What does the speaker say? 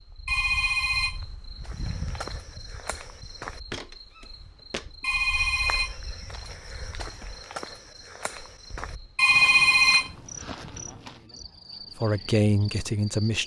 For again getting into mission.